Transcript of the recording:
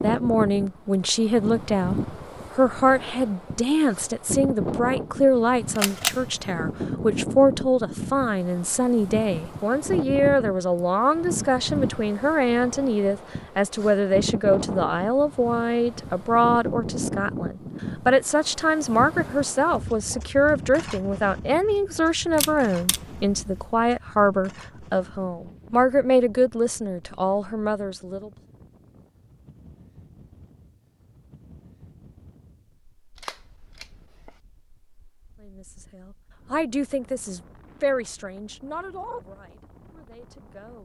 That morning, when she had looked out, her heart had danced at seeing the bright, clear lights on the church tower, which foretold a fine and sunny day. Once a year, there was a long discussion between her aunt and Edith as to whether they should go to the Isle of Wight, abroad, or to Scotland. But at such times, Margaret herself was secure of drifting without any exertion of her own into the quiet harbor of home. Margaret made a good listener to all her mother's little Mrs. Hale. I do think this is very strange. Not at all right. Where were they to go?